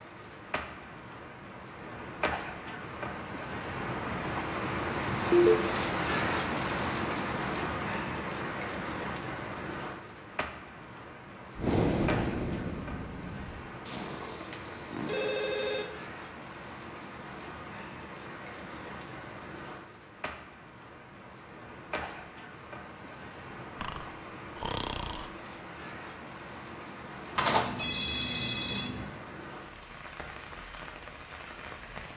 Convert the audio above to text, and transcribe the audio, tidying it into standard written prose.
(no speech)